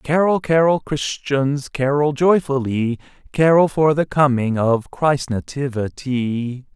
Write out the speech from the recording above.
Carol, carol, Christians, carol joyfully, carol for the coming of Christ's nativity.